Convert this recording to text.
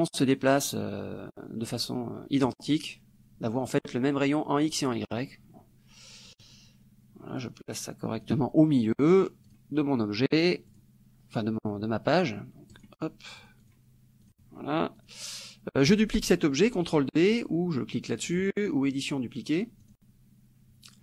se déplacent de façon identique, d'avoir en fait le même rayon en X et en Y. Voilà, je place ça correctement au milieu de mon objet, enfin de ma page. Donc, hop, voilà. Je duplique cet objet, CTRL D, ou je clique là-dessus, ou édition dupliquer.